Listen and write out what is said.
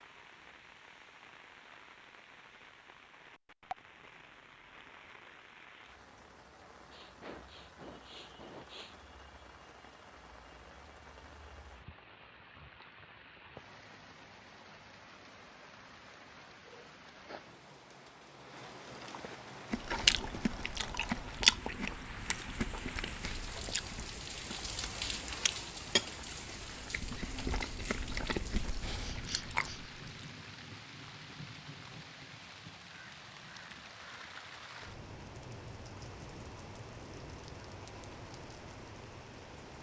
(no speech)